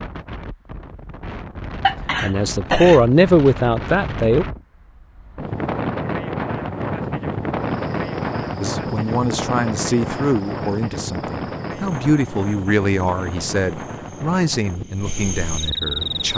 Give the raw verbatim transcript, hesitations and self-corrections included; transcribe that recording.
And as the poor are never without that, they... This is when one is trying to see through or into something. How beautiful you really are, he said, rising and looking down at her.